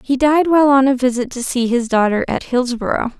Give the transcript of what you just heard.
He died while on a visit to see his daughter at Hillsborough.